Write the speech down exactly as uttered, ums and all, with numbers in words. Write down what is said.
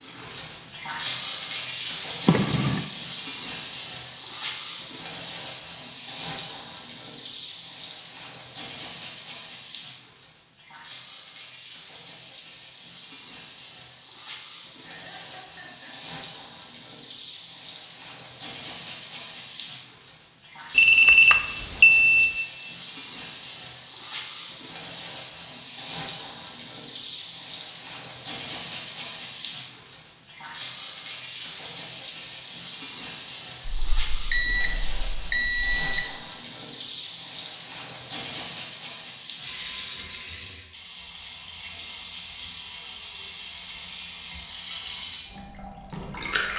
(no speech)